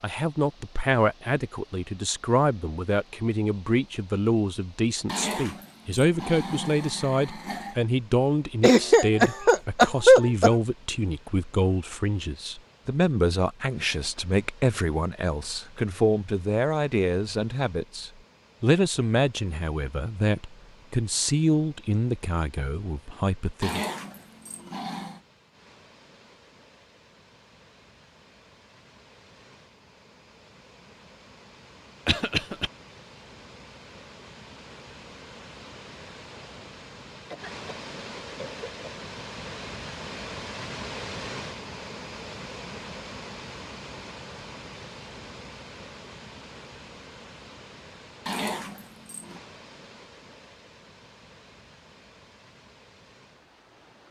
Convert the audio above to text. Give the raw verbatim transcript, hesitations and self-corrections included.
I have not the power adequately to describe them without committing a breach of the laws of decent speech. His overcoat was laid aside, and he donned in its stead a costly velvet tunic with gold fringes. The members are anxious to make everyone else conform to their ideas and habits. Let us imagine, however, that, concealed in the cargo of hypothetical...